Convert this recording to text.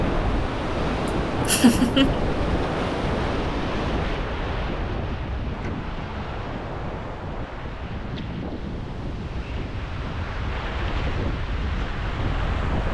(no speech)